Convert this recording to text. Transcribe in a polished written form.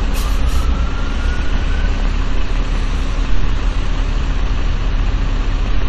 (no speech)